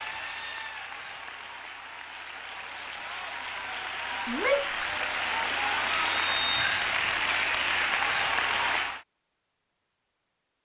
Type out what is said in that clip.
(no speech)